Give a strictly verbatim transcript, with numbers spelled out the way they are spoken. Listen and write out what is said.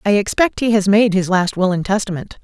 I expect he has made his last will and testament.